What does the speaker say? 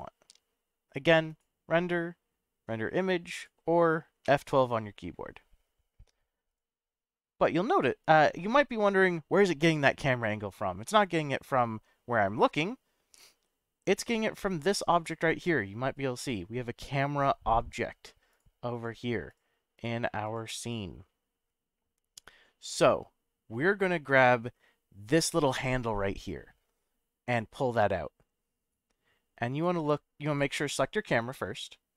want. Again, render image, or F12 on your keyboard. But you'll note it. You might be wondering, where is it getting that camera angle from? It's not getting it from where I'm looking. It's getting it from this object right here. You might be able to see we have a camera object over here in our scene. So we're going to grab this little handle right here and pull that out. And you want to make sure to select your camera first.